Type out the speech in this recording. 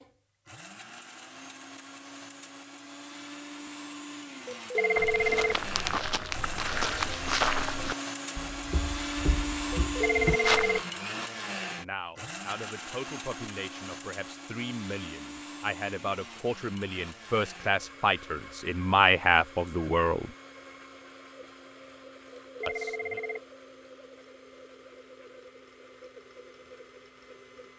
Now, out of a total population of perhaps 3 million, I had about 250,000 first-class fighters in my half of the world.